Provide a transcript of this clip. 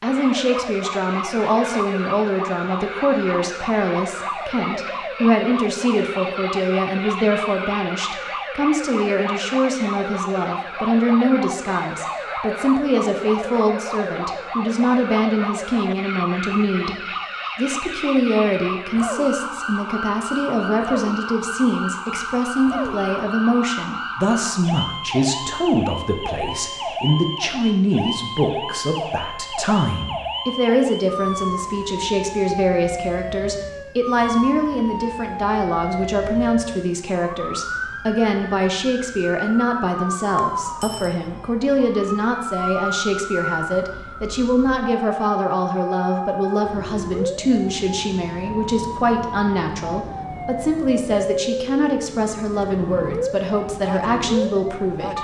As in Shakespeare's drama, so also in the older drama, the courtiers Perillus, Kent, who had interceded for Cordelia and was therefore banished, comes to Lear and assures him of his love, but under no disguise, but simply as a faithful old servant who does not abandon his king in a moment of need. This peculiarity consists in the capacity of representative scenes expressing the play of emotion. Thus much is told of the place in the Chinese books of that time. If there is a difference in the speech of Shakespeare's various characters, it lies merely in the different dialogues which are pronounced for these characters, again by Shakespeare and not by themselves. For him, Cordelia does not say, as Shakespeare has it, that she will not give her father all her love, but will love her husband too should she marry, which is quite unnatural, but simply says that she cannot express her love in words, but hopes that her actions will prove it.